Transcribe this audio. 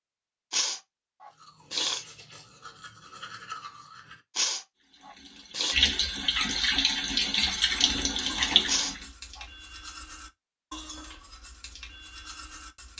(no speech)